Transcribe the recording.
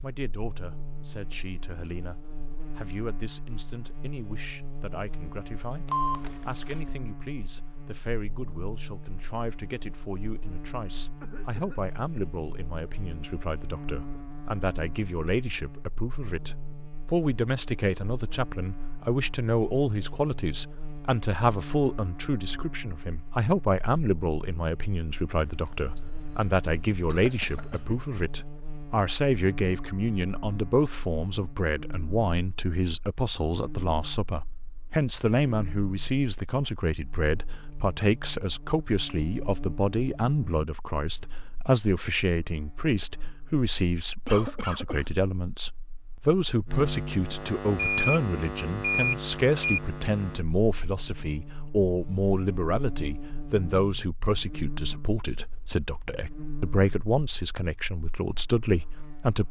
"My dear daughter," said she to Helena, "have you at this instant any wish that I can gratify? Ask anything you please, the Fairy Goodwill shall contrive to get it for you in a trice." "I hope I am liberal in my opinions," replied the doctor, "and that I give your ladyship a proof of it. Before we domesticate another chaplain, I wish to know all his qualities, and to have a full and true description of him." "I hope I am liberal in my opinions," replied the doctor, "and that I give your ladyship a proof of it. Our Saviour gave communion under both forms of bread and wine to his apostles at the Last Supper. Hence the layman who receives the consecrated bread partakes as copiously of the body and blood of Christ as the officiating priest who receives both consecrated elements. Those who persecute to overturn religion can scarcely pretend to more philosophy or more liberality than those who persecute to support it," said Dr. X, to break at once his connection with Lord Studley, and to